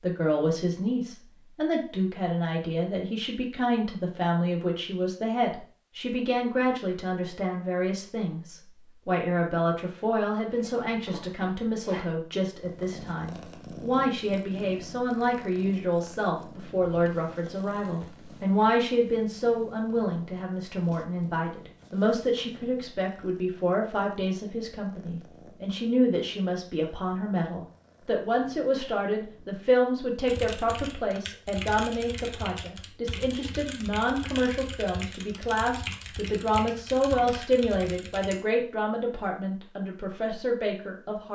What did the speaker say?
The girl was his niece, and the Duke had an idea that he should be kind to the family of which he was the head. She began gradually to understand various things. Why Arabella Trefoil had been so anxious to come to Mistletoe just at this time. Why she had behaved so unlike her usual self before Lord Rufford's arrival. And why she had been so unwilling to have Mr. Morton invited. The most that she could expect would be 4 or 5 days of his company, and she knew that she must be upon her mettle. That once it was started the films would take their proper place and dominate the project. Disinterested, non-commercial films to be classed with the dramas so well stimulated by the great drama department under Professor Baker of Harvard.